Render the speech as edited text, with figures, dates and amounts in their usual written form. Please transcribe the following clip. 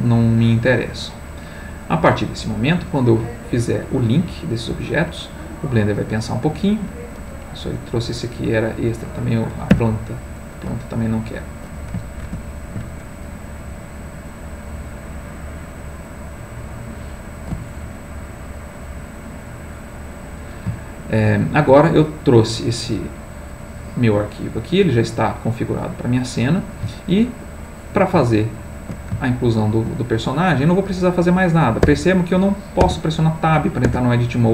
não me interessam. A partir desse momento, quando eu fizer o link desses objetos, o Blender vai pensar um pouquinho. Só ele trouxe esse aqui, era extra, também a planta também não quero. Agora eu trouxe esse meu arquivo aqui, ele já está configurado para minha cena, e para fazer a inclusão do personagem, eu não vou precisar fazer mais nada. Percebam que eu não posso pressionar Tab para entrar no Edit Mode.